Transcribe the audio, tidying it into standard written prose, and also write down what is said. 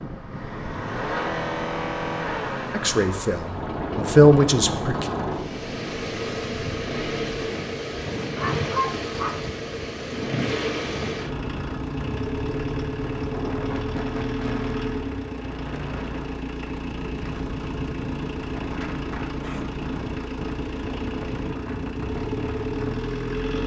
X-ray film, a film which is